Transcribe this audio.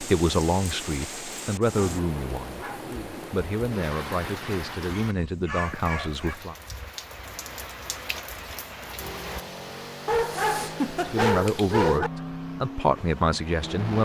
It was a long street, and rather a gloomy one, but here and there a brighter taste had illuminated the dark houses with flowers. Feeling rather overworked, and partly at my suggestion,